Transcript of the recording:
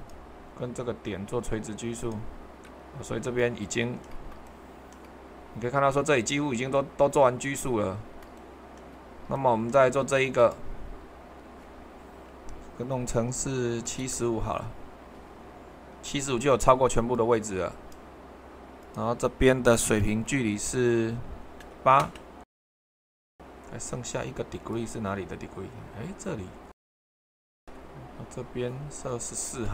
跟这个点做垂直拘束，所以这边已经，你可以看到说这里几乎已经都做完拘束了。那么我们再来做这一个，弄成是75好了，75就有超过全部的位置了。然后这边的水平距离是8，还剩下一个 degree 是哪里的 degree？ 这里，这边设14好。